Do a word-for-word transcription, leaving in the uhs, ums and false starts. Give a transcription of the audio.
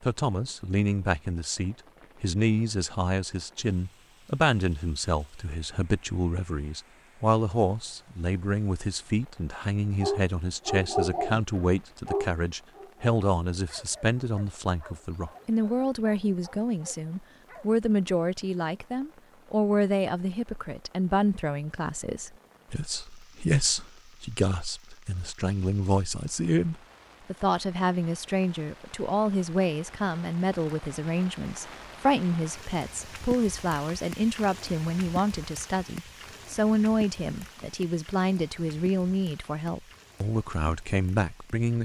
Sir Thomas, leaning back in the seat, his knees as high as his chin, abandoned himself to his habitual reveries, while the horse, labouring with his feet and hanging his head on his chest as a counterweight to the carriage, held on as if suspended on the flank of the rock. In the world where he was going soon, were the majority like them, or were they of the hypocrite and bun-throwing classes? Yes, yes, she gasped in a strangling voice. I see him. The thought of having a stranger to all his ways come and meddle with his arrangements, frighten his pets, pull his flowers, and interrupt him when he wanted to study, so annoyed him that he was blinded to his real need for help. All the crowd came back, bringing the